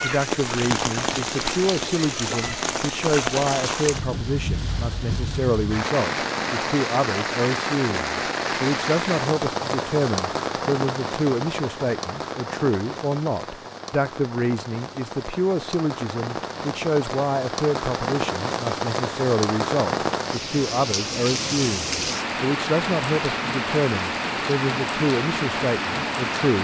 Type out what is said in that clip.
deductive reasoning is the pure syllogism which shows why a third proposition must necessarily result if two others are assumed, but which does not help us to determine whether the two initial statements are true or not. Deductive reasoning is the pure syllogism which shows why a third proposition must necessarily result if two others are assumed, but which does not help us to determine whether the two initial statements are true